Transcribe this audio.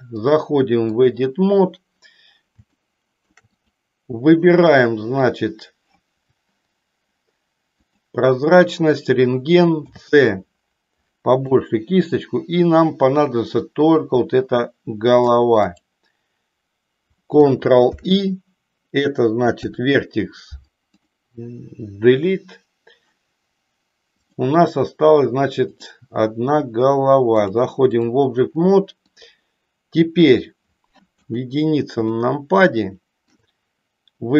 заходим в Edit Mode. Выбираем, значит, прозрачность, рентген, C. Побольше кисточку. И нам понадобится только вот эта голова. Ctrl-I. Это значит Vertex Delete. У нас осталась, значит, одна голова. Заходим в Object Mode. Теперь единица на нампаде.